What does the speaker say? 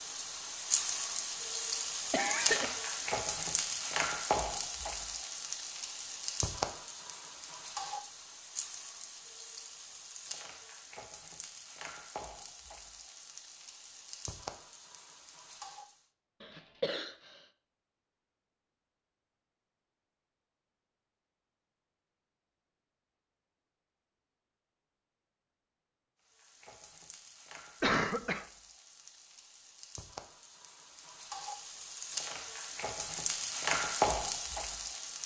(no speech)